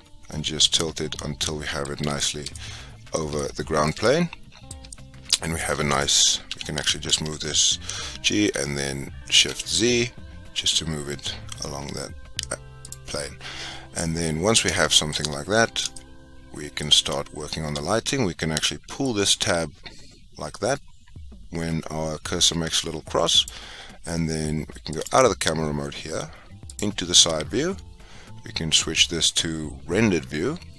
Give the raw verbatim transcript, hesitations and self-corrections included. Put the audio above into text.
and just tilt it until we have it nicely over the ground plane. And we have a nice, we can actually just move this G and then Shift Z just to move it along that plane. And then once we have something like that, we can start working on the lighting. We can actually pull this tab like that when our cursor makes a little cross, and then we can go out of the camera mode here into the side view. We can switch this to rendered view,